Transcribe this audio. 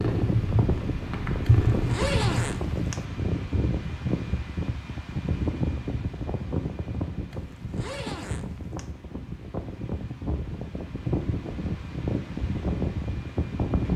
(no speech)